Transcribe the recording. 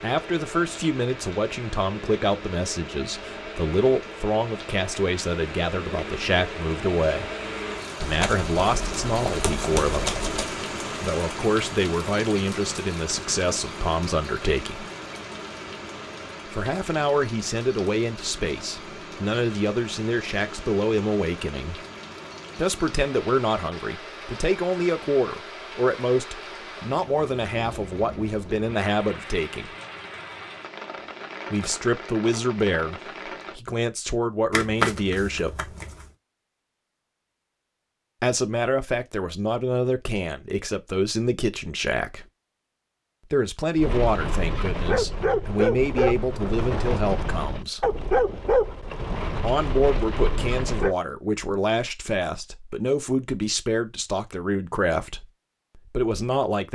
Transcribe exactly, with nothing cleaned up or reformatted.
After the first few minutes of watching Tom click out the messages, the little throng of castaways that had gathered about the shack moved away. The matter had lost its novelty for them, though of course they were vitally interested in the success of Tom's undertaking. For half an hour he sent it away into space, none of the others in their shacks below him awakening. Just pretend that we're not hungry, to take only a quarter, or at most, not more than a half of what we have been in the habit of taking. We've stripped the Whizzer bare. He glanced toward what remained of the airship. As a matter of fact, there was not another can, except those in the kitchen shack. There is plenty of water, thank goodness, and we may be able to live until help comes. On board were put cans of water, which were lashed fast, but no food could be spared to stock the rude craft. But it was not like